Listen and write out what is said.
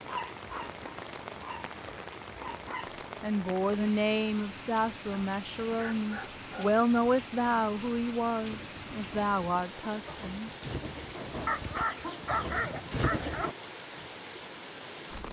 and bore the name of Sasso Mascheroni. Well knowest thou who he was, if thou art Tuscan.